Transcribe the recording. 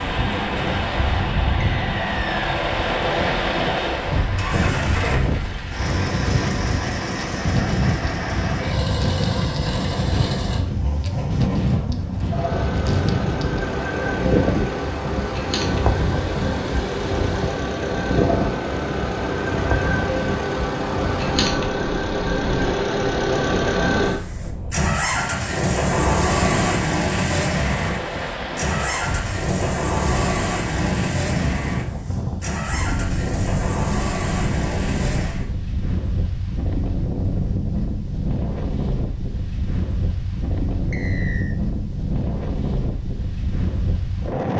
(no speech)